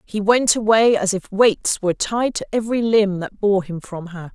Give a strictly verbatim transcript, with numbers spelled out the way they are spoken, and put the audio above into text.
He went away as if weights were tied to every limb that bore him from her.